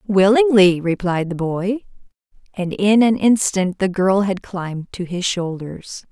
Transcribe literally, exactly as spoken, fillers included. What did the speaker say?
"Willingly," replied the boy, and in an instant the girl had climbed to his shoulders.